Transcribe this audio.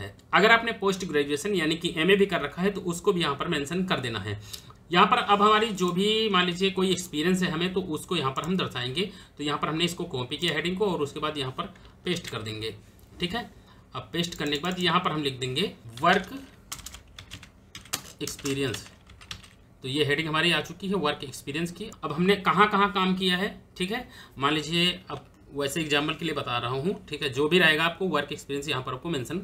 अगर आपने post graduation यानी कि MA भी कर रखा है तो उसको भी यहाँ पर मेंशन कर देना है। यहाँ पर अब हमारी जो भी मान लीजिए कोई एक्सपीरियंस है हमें तो उसको यहाँ पर हम दर्शाएंगे। तो यहाँ पर हमने इसको कॉपी किया हेडिंग को और उसके बाद यहाँ पर पेस्ट कर देंगे। ठीक है, अब पेस्ट करने के बाद यहाँ पर हम लिख देंगे वर्क एक्सपीरियंस। तो ये हेडिंग हमारी आ चुकी है वर्क एक्सपीरियंस की। अब हमने कहाँ कहाँ काम किया है, ठीक है, मान लीजिए अब वैसे एग्जाम्पल के लिए बता रहा हूँ, ठीक है, जो भी रहेगा आपको वर्क एक्सपीरियंस यहाँ पर आपको मेंशन